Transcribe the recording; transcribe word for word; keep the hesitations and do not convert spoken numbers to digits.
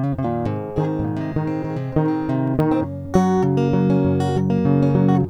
(no speech)